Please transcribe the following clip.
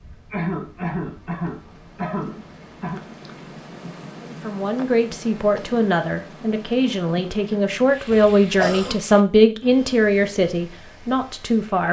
Traveling from one great seaport to another, and occasionally taking a short railway journey to some big interior city not too far